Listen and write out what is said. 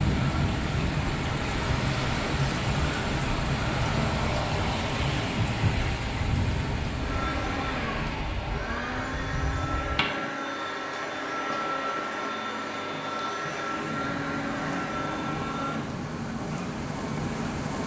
(no speech)